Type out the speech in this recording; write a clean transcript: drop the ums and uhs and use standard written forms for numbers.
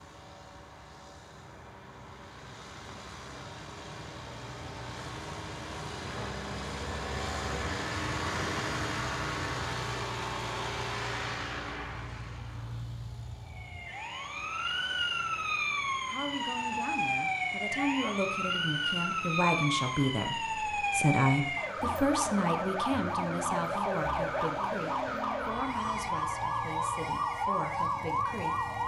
How are we going down there? By the time you are located in your camp, your wagon shall be there, said I. The first night we camped in the South Fork of Big Creek, 4 miles west of Hays City, Fork of Big Creek.